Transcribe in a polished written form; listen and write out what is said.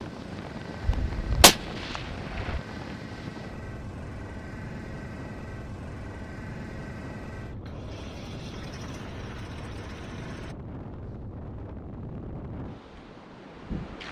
(no speech)